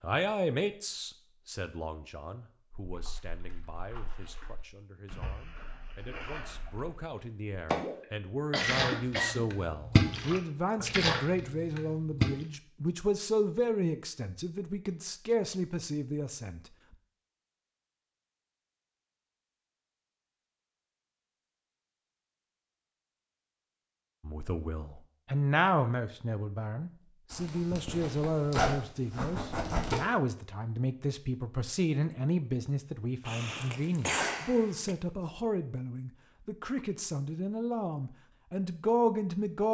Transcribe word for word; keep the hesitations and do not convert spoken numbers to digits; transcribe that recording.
"Aye, aye, mates," said Long John, who was standing by with his crutch under his arm, and at once broke out in the air, and words I knew so well. We advanced at a great rate along the bridge, which was so very extensive that we could scarcely perceive the ascent. With a will. "And now, most noble Baron," said the illustrious Hilaro Frostigos, "now is the time to make this people proceed in any business that we find convenient." Bull set up a horrid bellowing, the crickets sounded an alarm, and Gog and Magog